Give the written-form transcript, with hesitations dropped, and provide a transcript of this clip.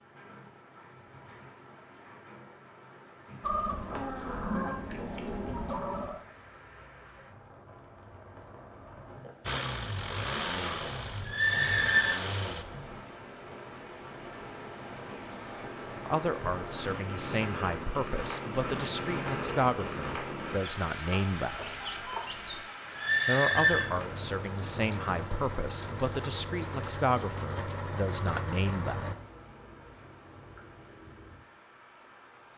Other art serving the same high purpose, but the discrete lexicography does not name them. There are other arts serving the same high purpose, but the discrete lexicographer does not name them.